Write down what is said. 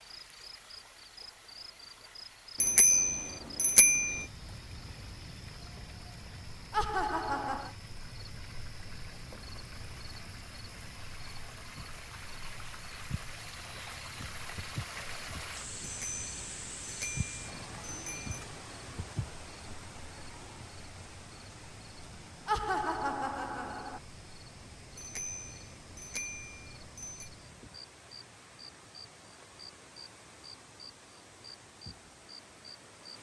(no speech)